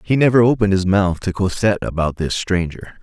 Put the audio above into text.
He never opened his mouth to Cosette about this stranger.